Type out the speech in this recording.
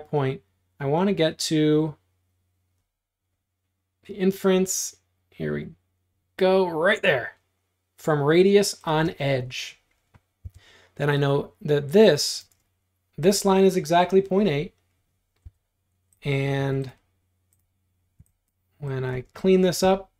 point. I want to get to the inference. Here we go, right there. From radius on edge. Then I know that this line is exactly 0.8. And when I clean this up,